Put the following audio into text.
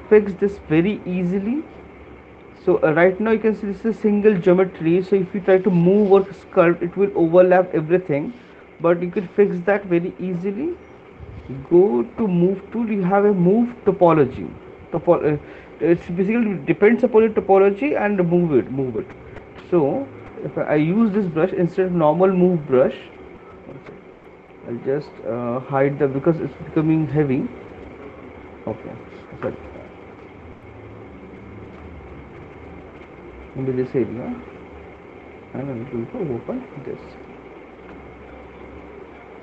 fix this very easily. So right now you can see this is a single geometry, so if you try to move or sculpt, it will overlap everything, but you can fix that very easily. Go to move tool, you have a move topology. It's basically depends upon your topology and move it. So if I use this brush instead of normal move brush, I'll just hide that because it's becoming heavy. Okay, sorry. Into this area, and I'm going to open this.